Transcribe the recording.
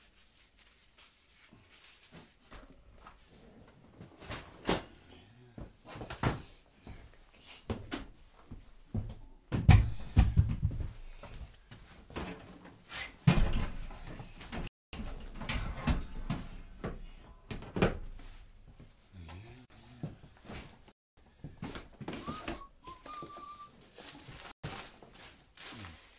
(no speech)